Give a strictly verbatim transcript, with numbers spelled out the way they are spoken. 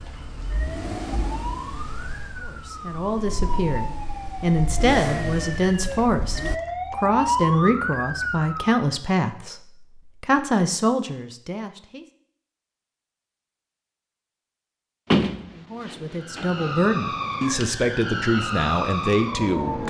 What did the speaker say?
Had all disappeared, and instead was a dense forest, crossed and recrossed by countless paths. Katsai's soldiers dashed hastily. The horse with its double burden. He suspected the truth now, and they too